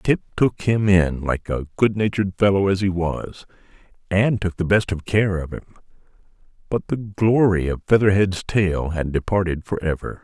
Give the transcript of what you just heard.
Tip took him in like a good-natured fellow as he was, and took the best of care of him. But the glory of Featherhead's tale had departed forever.